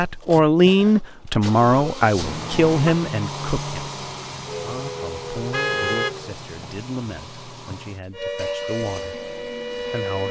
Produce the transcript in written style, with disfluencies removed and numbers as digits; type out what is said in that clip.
fat or lean, tomorrow I will kill him and cook him. Our poor little sister did lament when she had to fetch the water, and how